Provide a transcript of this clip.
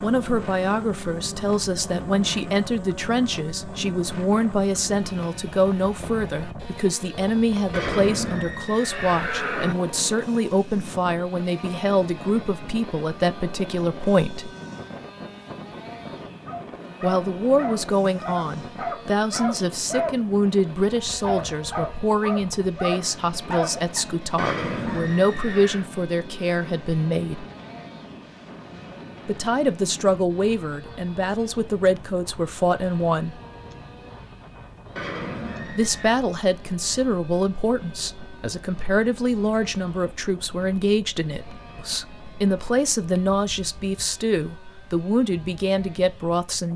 One of her biographers tells us that when she entered the trenches, she was warned by a sentinel to go no further because the enemy had the place under close watch and would certainly open fire when they beheld a group of people at that particular point. While the war was going on, thousands of sick and wounded British soldiers were pouring into the base hospitals at Scutari, where no provision for their care had been made. The tide of the struggle wavered, and battles with the Redcoats were fought and won. This battle had considerable importance, as a comparatively large number of troops were engaged in it. In the place of the nauseous beef stew, the wounded began to get broths and